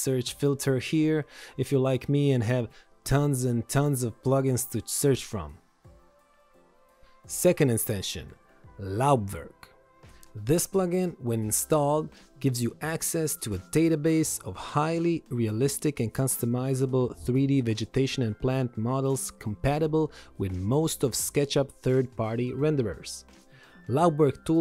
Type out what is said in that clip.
search filter here if you like me and have tons and tons of plugins to search from. Second extension, Laubwerk. This plugin, when installed, gives you access to a database of highly realistic and customizable 3D vegetation and plant models compatible with most of SketchUp third-party renderers. Laubwerk tool